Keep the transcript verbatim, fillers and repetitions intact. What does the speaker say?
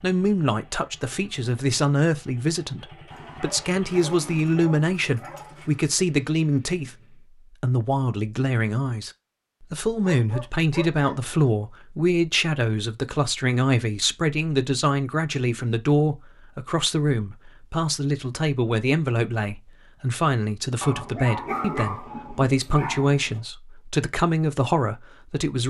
No moonlight touched the features of this unearthly visitant, but scanty as was the illumination, we could see the gleaming teeth and the wildly glaring eyes. The full moon had painted about the floor weird shadows of the clustering ivy, spreading the design gradually from the door, across the room, past the little table where the envelope lay, and finally to the foot of the bed. Then, by these punctuations, to the coming of the horror that it was